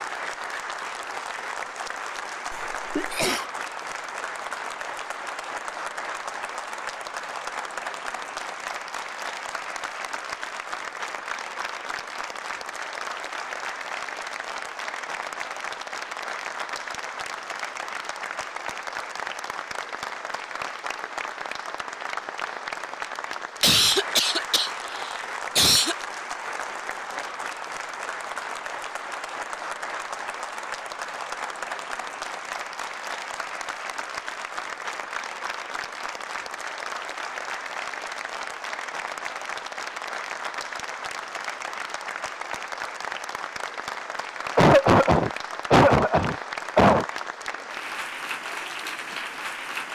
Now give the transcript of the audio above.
(no speech)